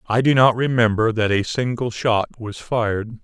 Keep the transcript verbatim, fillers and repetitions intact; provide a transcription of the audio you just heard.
I do not remember that a single shot was fired.